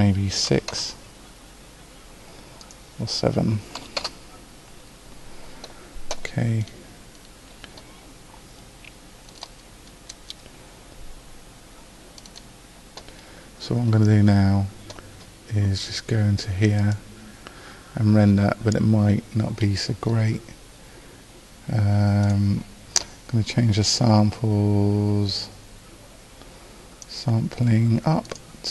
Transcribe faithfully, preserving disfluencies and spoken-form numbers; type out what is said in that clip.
maybe six or seven. Okay. So what I'm going to do now is just go into here and render, but it might not be so great. Um, I'm going to change the samples, sampling up